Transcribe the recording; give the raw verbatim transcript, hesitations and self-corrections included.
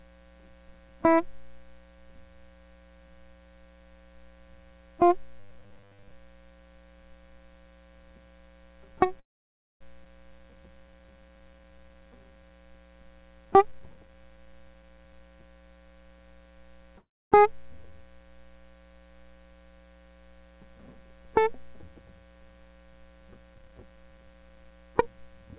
(no speech)